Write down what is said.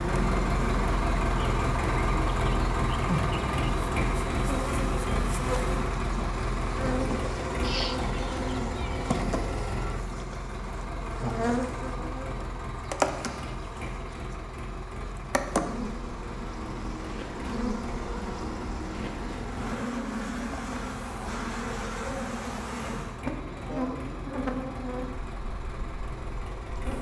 (no speech)